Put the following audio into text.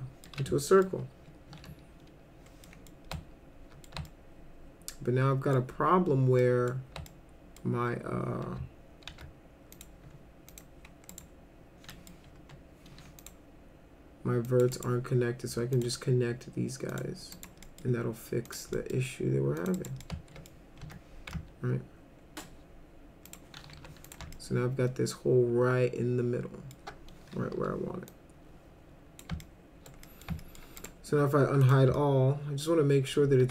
into a circle. But now I've got a problem where my my verts aren't connected, so I can just connect these guys, and that'll fix the issue that we're having. Right? So now I've got this hole right in the middle, right where I want it. So now if I unhide all, I just want to make sure that it's